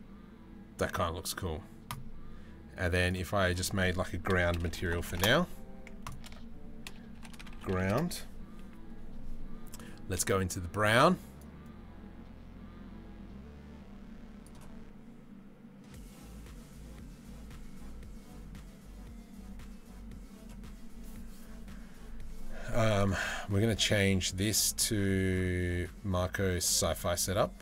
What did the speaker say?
That kind of looks cool. And then if I just made like a ground material for now. Ground. Let's go into the brown. We're going to change this to Marco Sci-Fi setup.